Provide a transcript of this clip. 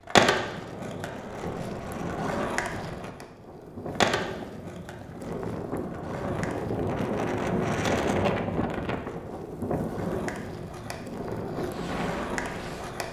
(no speech)